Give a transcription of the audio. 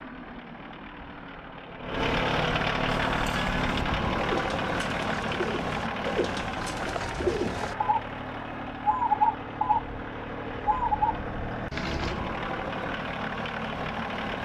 (no speech)